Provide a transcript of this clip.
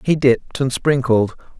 He dipped and sprinkled